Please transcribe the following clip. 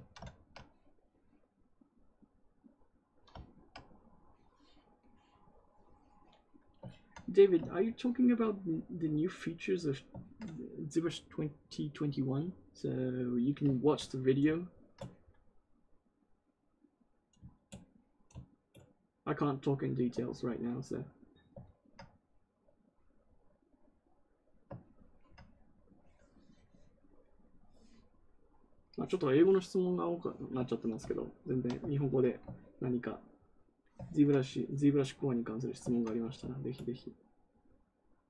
David, are you talking about the new features of ZBrush 2021? So you can watch the video. I can't talk in details right now, so.まあちょっと英語の質問が多くなっちゃってますけど、全然日本語で何か ZBrush Core に関する質問がありましたら、ぜひぜひ。